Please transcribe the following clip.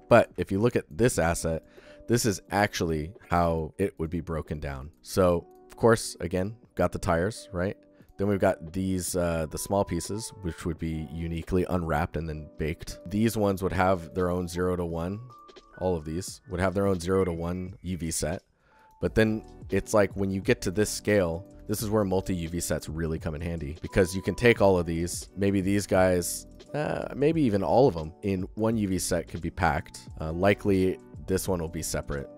But if you look at this asset, this is actually how it would be broken down. So of course, again, got the tires, right? Then we've got these, the small pieces, which would be uniquely unwrapped and then baked. These ones would have their own 0 to 1. All of these would have their own 0 to 1 UV set. But then it's like when you get to this scale, this is where multi-UV sets really come in handy, because you can take all of these, maybe these guys, maybe even all of them in one UV set could be packed. Likely this one will be separate.